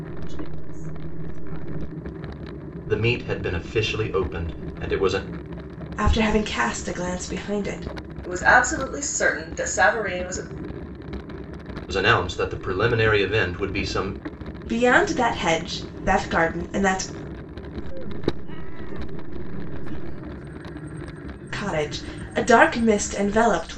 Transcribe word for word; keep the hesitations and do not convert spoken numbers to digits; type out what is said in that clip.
The meat had been officially opened, and it was a... After having cast a glance behind it, it was absolutely certain that Savareen was a... It was announced that the preliminary event would be some... Beyond that hedge, that garden, and that... cottage, a dark mist enveloped